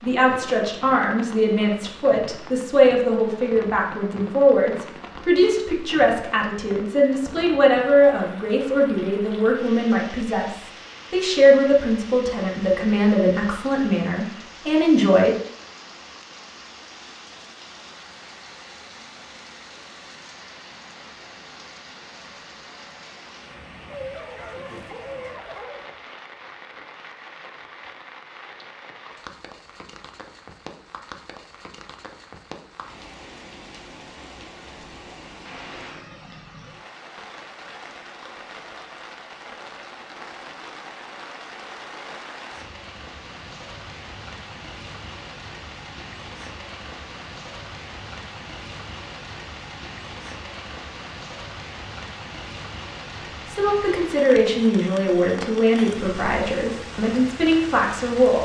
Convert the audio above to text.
The outstretched arms, the advanced foot, the sway of the whole figure backwards and forwards, produced picturesque attitudes and displayed whatever of grace or beauty the workwoman might possess. They shared with the principal tenant the command of an excellent manner, and enjoyed, some of the consideration usually awarded to landed proprietors, like in spinning flax or wool.